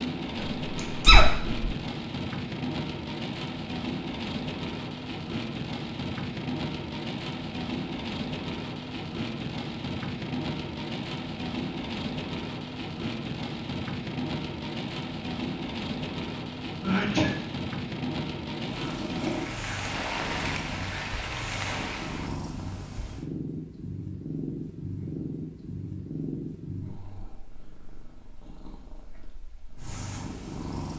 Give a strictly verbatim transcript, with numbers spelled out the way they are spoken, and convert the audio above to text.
What?